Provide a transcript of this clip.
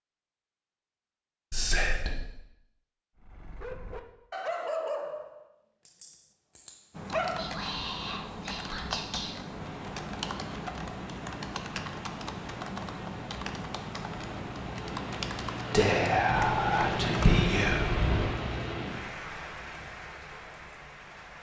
Z. Beware, they want to kill. Dare to be you.